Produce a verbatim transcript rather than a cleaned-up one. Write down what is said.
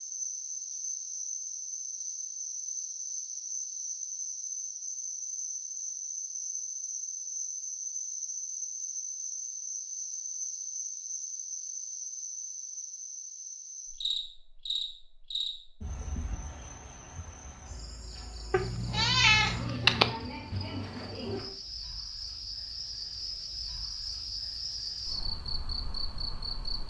(no speech)